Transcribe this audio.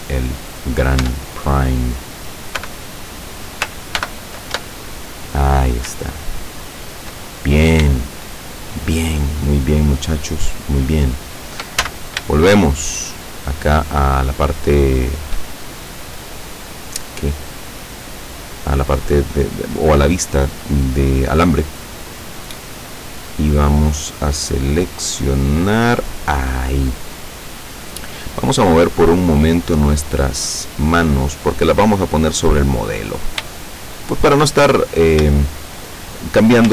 el Gran Prime. Ahí está. Bien, muy bien muchachos, muy bien. Volvemos acá a la parte o a la vista de alambre, y vamos a seleccionar ahí. Vamos a mover por un momento nuestras manos porque las vamos a poner sobre el modelo, pues para no estar cambiando